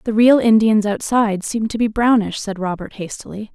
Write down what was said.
"The real Indians outside seem to be brownish," said Robert hastily.